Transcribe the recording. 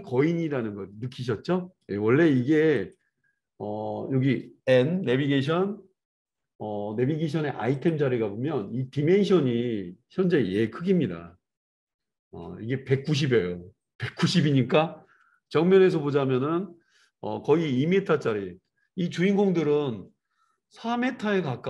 거인이라는 걸 느끼셨죠? 원래 이게 여기 N 내비게이션 내비게이션의 아이템 자리에 가보면 이 디멘션이 현재 얘 크기입니다. 이게 190이에요. 190이니까 정면에서 보자면은 거의 2m짜리. 이 주인공들은 4m에 가까운